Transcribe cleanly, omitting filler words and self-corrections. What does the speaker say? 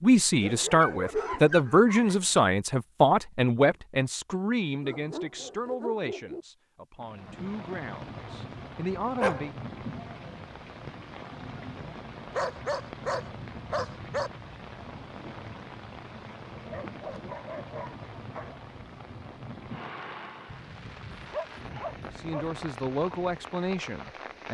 We see, to start with, that the virgins of science have fought and wept and screamed against external relations upon two grounds. In the autumn of He endorses the local explanation